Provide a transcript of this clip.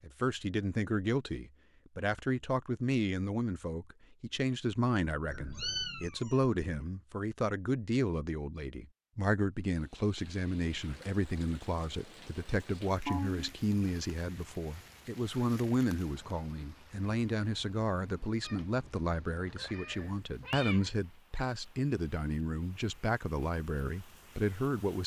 At first he didn't think her guilty, but after he talked with me and the womenfolk, he changed his mind, I reckon. It's a blow to him, for he thought a good deal of the old lady." Margaret began a close examination of everything in the closet, the detective watching her as keenly as he had before. It was one of the women who was calling, and laying down his cigar, the policeman left the library to see what she wanted. Adams had passed into the dining room just back of the library, but had heard what was